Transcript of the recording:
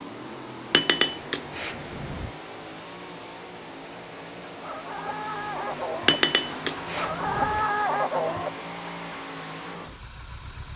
(no speech)